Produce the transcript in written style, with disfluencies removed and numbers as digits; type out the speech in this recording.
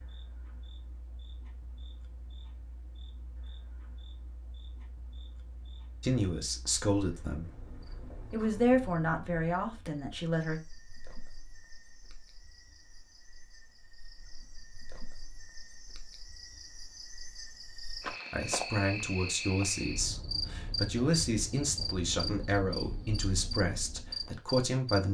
Sinuous scolded them. It was therefore not very often that she let her... I sprang towards Ulysses, but Ulysses instantly shot an arrow into his breast that caught him by the